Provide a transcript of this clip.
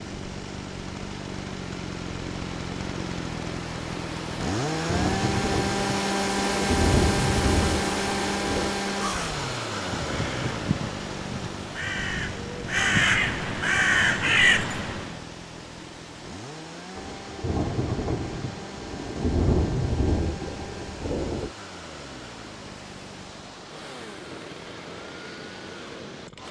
(no speech)